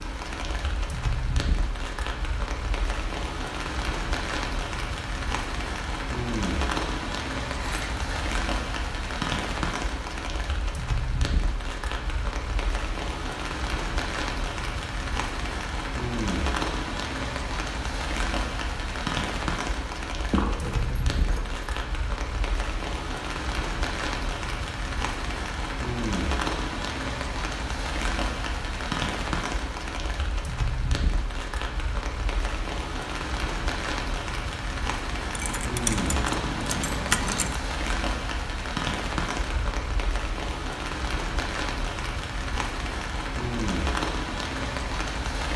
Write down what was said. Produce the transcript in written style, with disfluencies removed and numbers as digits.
(no speech)